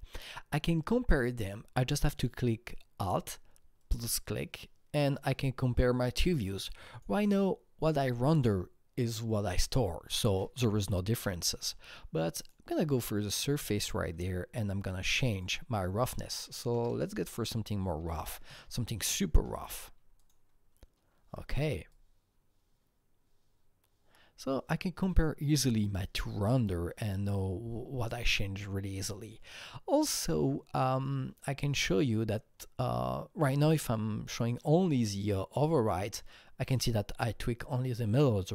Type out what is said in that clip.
I can compare them. I just have to click Alt plus click, and I can compare my two views. Right now, what I render is what I store, so there is no differences. But I'm gonna go for the surface right there, and I'm gonna change my roughness. So let's get for something more rough, something super rough. Okay. So I can compare easily my two render and know what I changed really easily. Also, I can show you that right now, if I'm showing only the override, I can see that I tweak only the middle of the